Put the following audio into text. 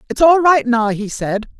"It's all right now," he said.